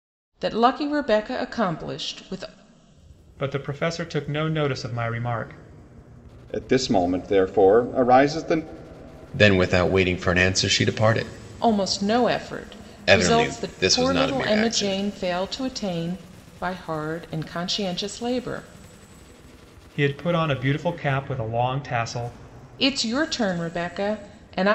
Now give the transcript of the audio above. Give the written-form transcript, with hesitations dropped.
that lucky Rebecca accomplished with... But the professor took no notice of my remark. At this moment, therefore, arises the... Then, without waiting for an answer, she departed. Almost no effort. Evidently, results that this poor was not little Emma Jane failed to attain by hard and conscientious labor. He had put on a beautiful cap with a long tassel. It's your turn, Rebecca.